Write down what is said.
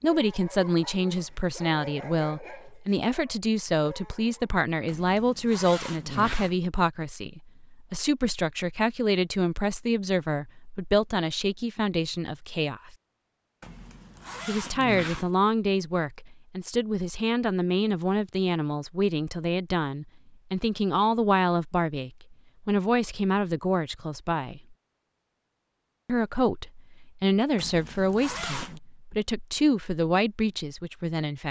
Nobody can suddenly change his personality at will, and the effort to do so to please the partner is liable to result in a top-heavy hypocrisy, a superstructure calculated to impress the observer but built on a shaky foundation of chaos. He was tired with a long day's work and stood with his hand on the mane of one of the animals, waiting till they had done, and thinking all the while of Barbaik, when a voice came out of the gorge close by. Her a coat, and another served for a waistcoat, but it took two for the wide breeches which were then in fashion.